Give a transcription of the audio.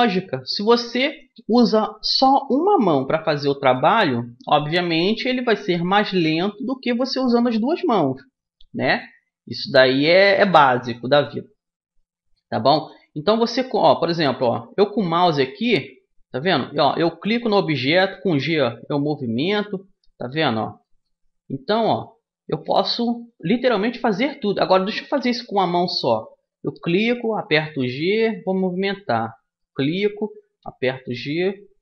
lógica. Se você usa só uma mão para fazer o trabalho, obviamente ele vai ser mais lento do que você usando as duas mãos, né? Isso daí é básico da vida, tá bom? Então você, por exemplo, eu com o mouse aqui, tá vendo? Eu clico no objeto, com G eu movimento, tá vendo? Então, eu posso literalmente fazer tudo. Agora deixa eu fazer isso com a mão só. Eu clico, aperto G, vou movimentar. Clico, aperto G,